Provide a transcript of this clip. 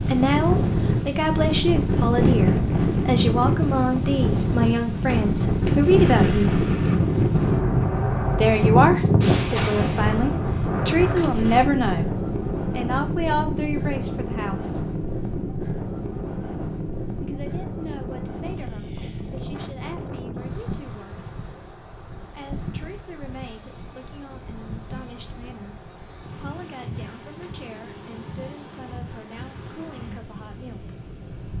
And now, may God bless you, Paula dear, as you walk among these, my young friends, who read about you. There you are, said Louis finally. Teresa will never know. And off we all three raced for the house. Because I didn't know what to say to her, that she should ask me where you two were. As Teresa remained, looking on in an astonished manner, Paula got down from her chair and stood in front of her now cooling cup of hot milk.